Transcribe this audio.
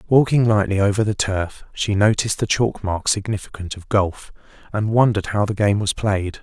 Walking lightly over the turf, she noticed the chalk mark significant of golf, and wondered how the game was played.